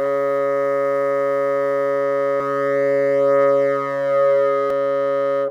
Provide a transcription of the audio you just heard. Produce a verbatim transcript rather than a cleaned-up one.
(no speech)